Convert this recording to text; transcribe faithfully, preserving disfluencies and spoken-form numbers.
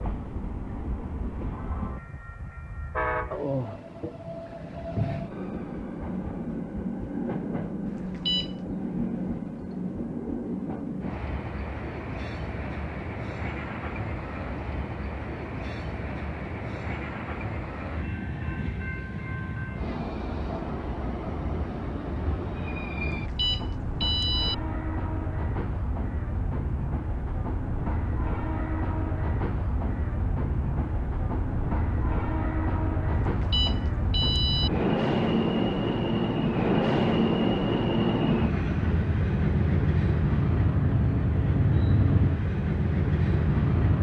Oh.